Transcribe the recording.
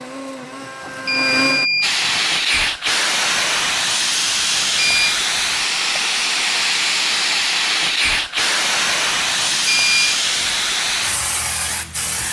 (no speech)